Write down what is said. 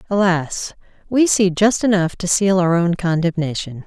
Alas, we see just enough to seal our own condemnation.